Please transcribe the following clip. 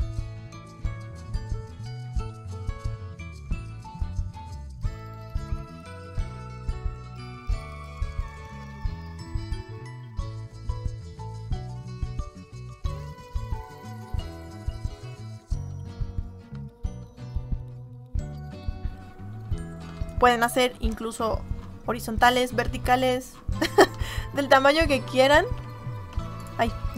Pueden hacer incluso horizontales, verticales, del tamaño que quieran. Ay,